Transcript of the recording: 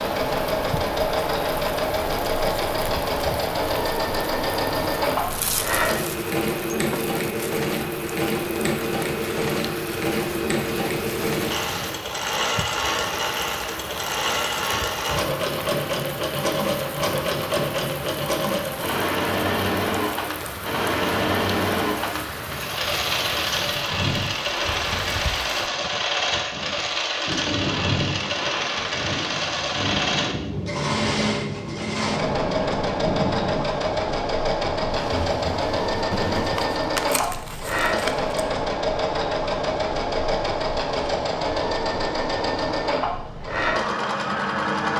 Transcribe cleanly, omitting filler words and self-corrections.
(no speech)